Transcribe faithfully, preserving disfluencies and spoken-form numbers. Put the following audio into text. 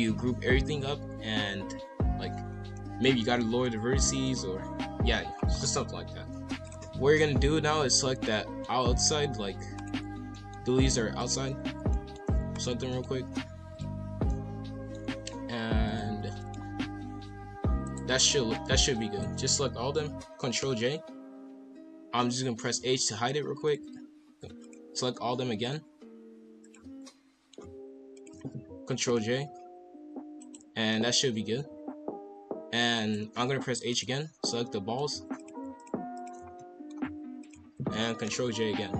you group everything up and like maybe you gotta lower the vertices, or yeah, just something like that. What you're gonna do now is select that outside, like these are outside. Select them real quick, and that should that should be good. Just select all of them. Control J. I'm just gonna press H to hide it real quick. Select all of them again. Control J, and that should be good. And I'm gonna press H again. Select the balls, and Control J again.